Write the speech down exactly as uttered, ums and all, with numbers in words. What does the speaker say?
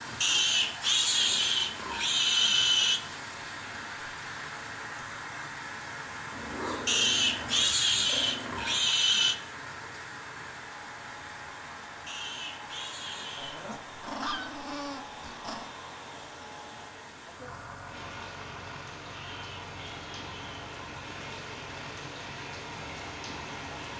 (no speech)